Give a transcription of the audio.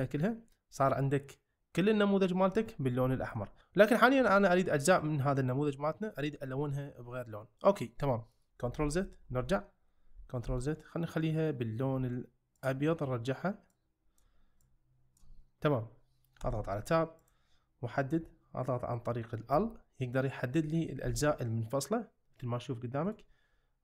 شكلها صار عندك كل النموذج مالتك باللون الاحمر. لكن حاليا انا اريد اجزاء من هذا النموذج مالتنا اريد الونها بغير لون. اوكي تمام، كنترول زد، نرجع كنترول زد، خلينا نخليها باللون الابيض، نرجعها تمام. اضغط على تاب وحدد، اضغط عن طريق ال يقدر يحدد لي الاجزاء المنفصله مثل ما تشوف قدامك.